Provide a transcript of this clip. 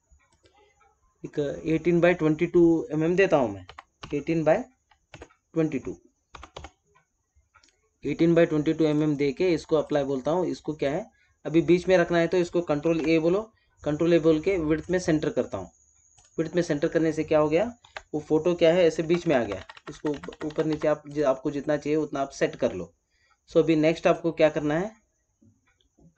एक 18/22 mm देता हूँ मैं, 18/22 mm दे के इसको अप्लाई बोलता हूँ। इसको क्या है अभी बीच में रखना है तो इसको कंट्रोल ए बोलो, कंट्रोल ए बोल के विड्थ में सेंटर करता हूँ। विड्थ में सेंटर करने से क्या हो गया, वो फोटो क्या है ऐसे बीच में आ गया। इसको ऊपर नीचे आपको जितना चाहिए उतना आप सेट कर लो। सो अभी नेक्स्ट आपको क्या करना है,